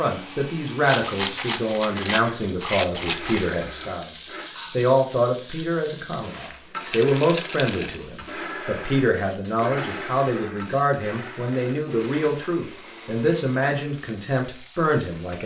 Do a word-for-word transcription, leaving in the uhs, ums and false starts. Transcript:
that these radicals should go on denouncing the cause which Peter had espoused. They all thought of Peter as a comrade. They were most friendly to him, but Peter had the knowledge of how they would regard him when they knew the real truth, and this imagined contempt burned him like